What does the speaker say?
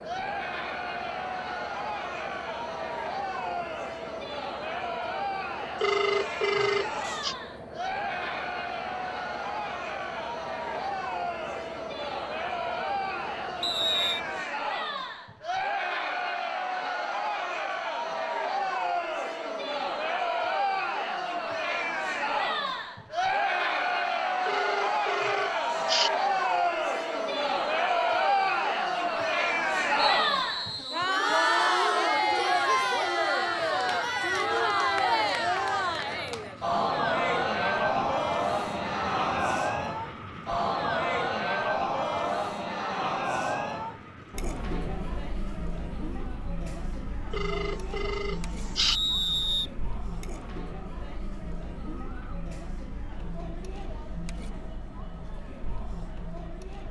(no speech)